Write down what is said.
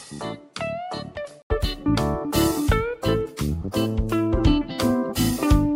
(no speech)